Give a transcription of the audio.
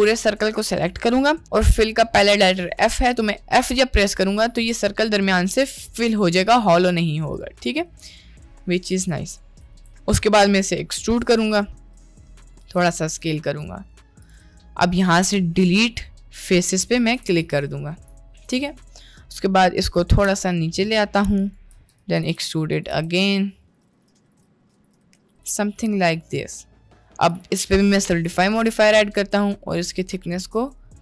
पूरे सर्कल को सिलेक्ट करूंगा और फिल का पहला लेटर F है, तो मैं F जब प्रेस करूंगा तो ये सर्कल दरमियान से फिल हो जाएगा, हॉलो नहीं होगा, ठीक है, विच इज़ नाइस। उसके बाद मैं इसे एक्सट्रूड करूंगा, थोड़ा सा स्केल करूंगा। अब यहाँ से डिलीट फेसेस पे मैं क्लिक कर दूंगा, ठीक है। उसके बाद इसको थोड़ा सा नीचे ले आता हूँ, then extrude it again something like this. अब इस पे भी मैं सॉलिडिफाई मॉडिफायर ऐड करता हूँ और इसकी थिकनेस को